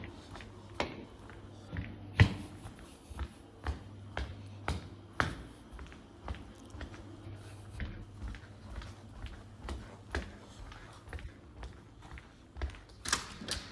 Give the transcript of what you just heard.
(no speech)